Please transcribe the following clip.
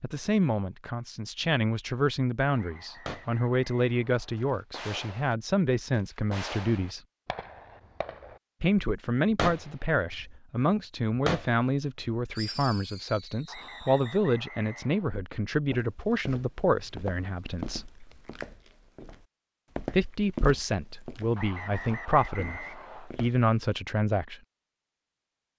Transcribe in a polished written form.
At the same moment, Constance Channing was traversing the Boundaries, on her way to Lady Augusta York's, where she had, some day since, commenced her duties. Came to it from many parts of the parish, amongst whom were the families of 2 or 3 farmers of substance, while the village and its neighbourhood contributed a portion of the poorest of their inhabitants. 50% will be, I think, profit enough, even on such a transaction.